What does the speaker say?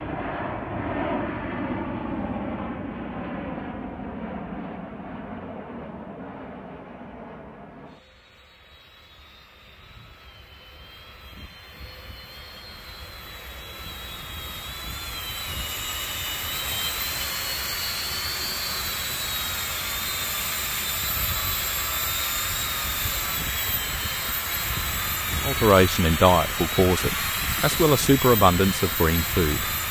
Alteration in diet will cause it, as will a superabundance of green food.